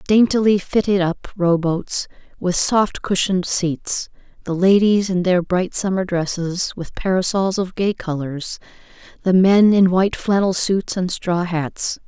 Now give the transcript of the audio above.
daintily fitted-up rowboats with soft-cushioned seats, the ladies in their bright summer dresses with parasols of gay colors, the men in white flannel suits and straw hats.